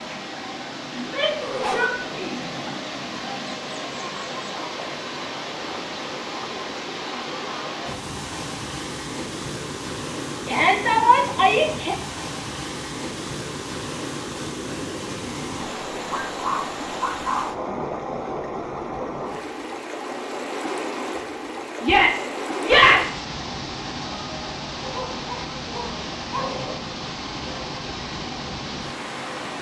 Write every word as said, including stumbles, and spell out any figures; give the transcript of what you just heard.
(no speech)